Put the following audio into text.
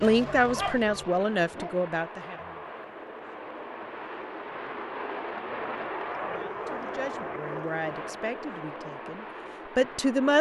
Link that was pronounced well enough to go about the judgment room where I'd expected to be taken, but to the mother